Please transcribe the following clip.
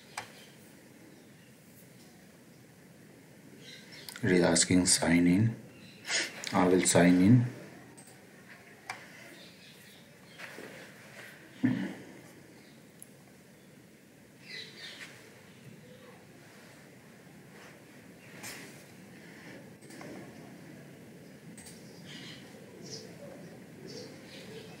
It is asking sign in. I will sign in.